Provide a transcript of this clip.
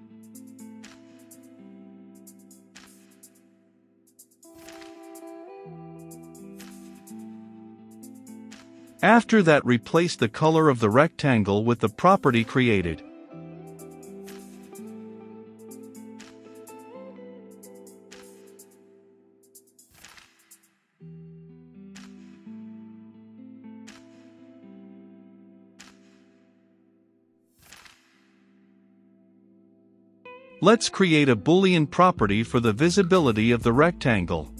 After that, replace the color of the rectangle with the property created. Let's create a Boolean property for the visibility of the rectangle.